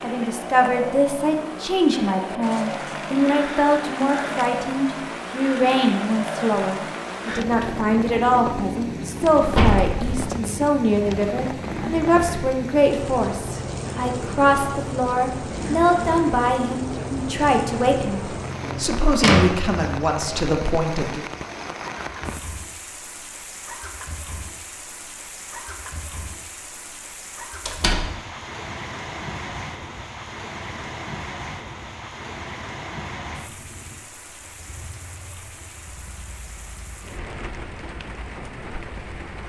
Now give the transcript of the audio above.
Having discovered this, I changed my plan, and when I felt more frightened, grew rain once slower. I did not find it at all pleasant, so far east and so near the river, and the roughs were in great force. I crossed the floor, knelt down by him, and tried to wake him. Supposing we come at once to the point of...